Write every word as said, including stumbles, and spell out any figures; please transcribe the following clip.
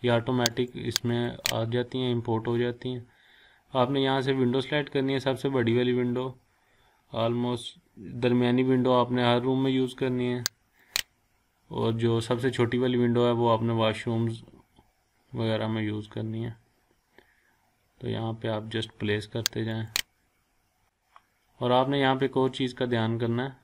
ये ऑटोमेटिक इसमें आ जाती हैं, इंपोर्ट हो जाती हैं। आपने यहाँ से विंडो सेलेक्ट करनी है, सबसे बड़ी वाली विंडो, ऑलमोस्ट दरमियानी विंडो आपने हर रूम में यूज़ करनी है, और जो सबसे छोटी वाली विंडो है वो आपने वाशरूम्स वगैरह में यूज़ करनी है। तो यहाँ पे आप जस्ट प्लेस करते जाएं। और आपने यहाँ पे एक और चीज़ का ध्यान करना है,